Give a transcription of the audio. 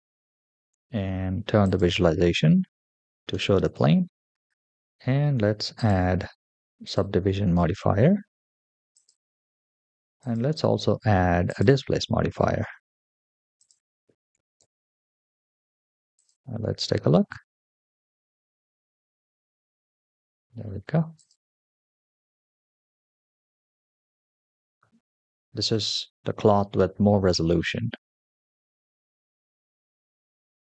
and turn the visualization to show the plane. And let's add subdivision modifier. And let's also add a displace modifier. Let's take a look. There we go. This is the cloth with more resolution.